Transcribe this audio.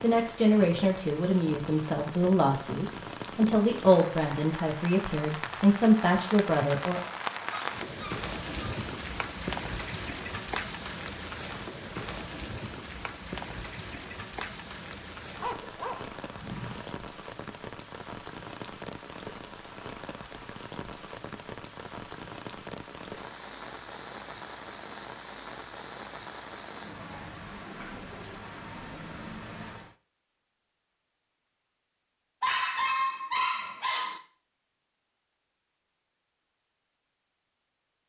The next generation or two would amuse themselves with a lawsuit until the old Brandon type reappeared in some bachelor brother or